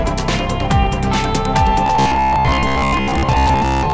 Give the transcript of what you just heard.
(no speech)